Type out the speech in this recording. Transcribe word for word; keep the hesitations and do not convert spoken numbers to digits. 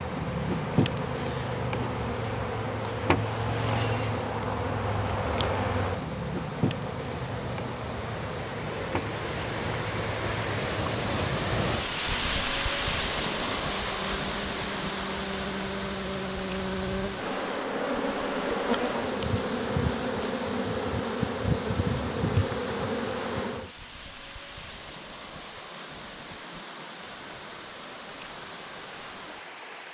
(no speech)